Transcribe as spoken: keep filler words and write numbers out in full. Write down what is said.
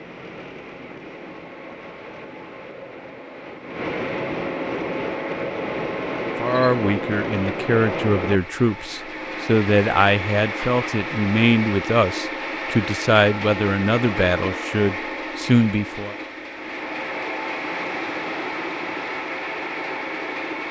Far weaker in the character of their troops, so that I had felt it remained with us to decide whether another battle should soon be fought.